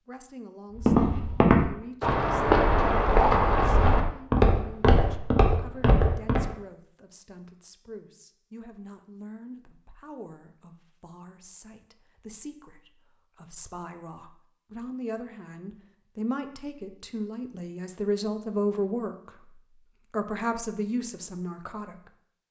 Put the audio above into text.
Resting alongside, I reached a sloping climbing ridge covered with dense growth of stunted spruce. You have not learned the power of far sight, the secret of Spy Rock. But on the other hand, they might take it too lightly as the result of overwork, or perhaps of the use of some narcotic.